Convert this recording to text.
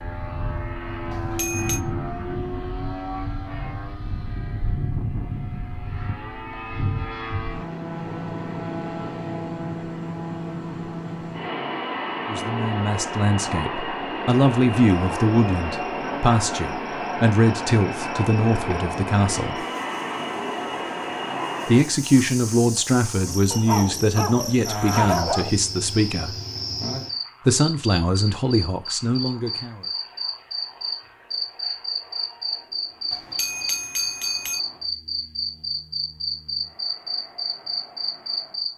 The mainmast landscape, a lovely view of the woodland, pasture, and red tilth to the northward of the castle. The execution of Lord Strafford was news that had not yet begun to hiss the speaker. The sunflowers and hollyhocks no longer cowered.